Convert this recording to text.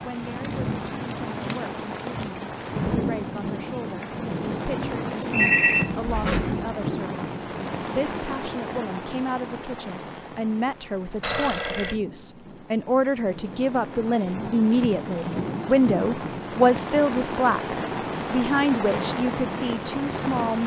When Mary was returning from her work in the evening, with the rake on her shoulder, the pitcher in her hand, along with the other servants, this passionate woman came out of the kitchen and met her with a torrent of abuse, and ordered her to give up the linen immediately. The window was filled with glass, behind which you could see two small